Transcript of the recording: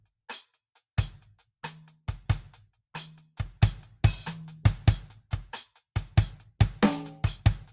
(no speech)